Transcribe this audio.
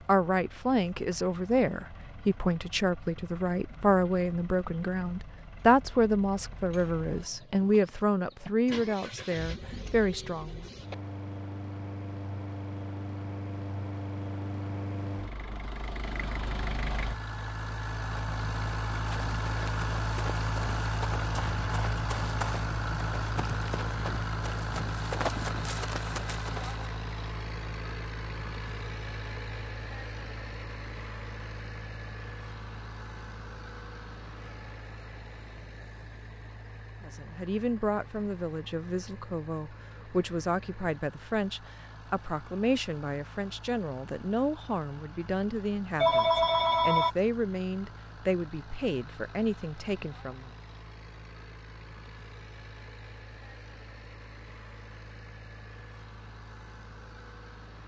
Our right flank is over there." He pointed sharply to the right, far away in the broken ground. "That's where the Moskva River is, and we have thrown up 3 redoubts there, very strong ones." Had even brought from the village of Visloukhovo, which was occupied by the French, a proclamation by a French general that no harm would be done to the inhabitants, and if they remained they would be paid for anything taken from them.